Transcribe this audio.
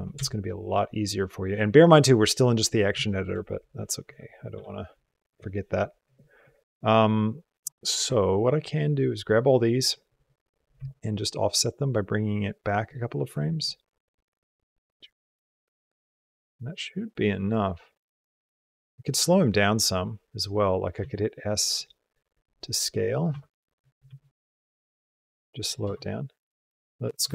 it's going to be a lot easier for you. And bear in mind too, we're still in just the action editor, but that's okay. I don't want to forget that. So what I can do is grab all these and just offset them by bringing it back a couple of frames. And that should be enough. I could slow him down some as well. Like I could hit S to scale. Just slow it down. Let's go.